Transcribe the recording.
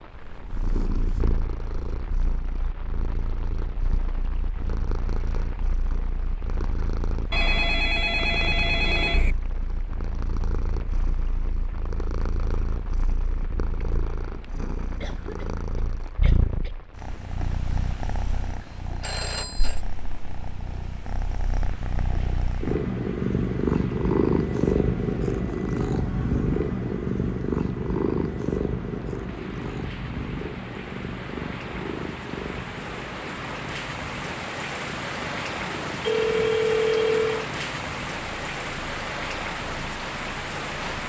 (no speech)